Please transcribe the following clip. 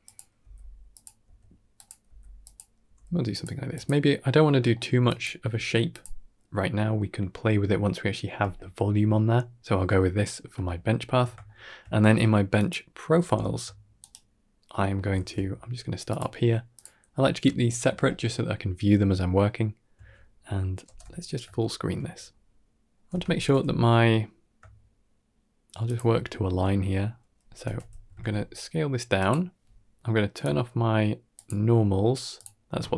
We'll do something like this. Maybe I don't want to do too much of a shape right now. We can play with it once we actually have the volume on there. So I'll go with this for my bench path. And then in my bench profiles, I'm just going to start up here. I like to keep these separate just so that I can view them as I'm working. And let's just full screen this. I want to make sure that I'll just work to a line here. So I'm going to scale this down. I'm going to turn off my normals. That's what